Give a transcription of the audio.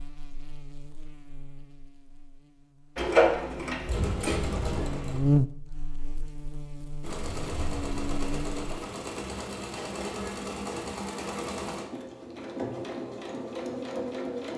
(no speech)